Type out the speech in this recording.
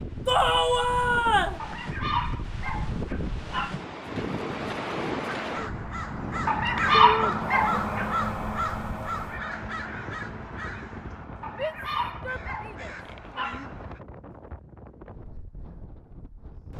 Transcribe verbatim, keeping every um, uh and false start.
Boa!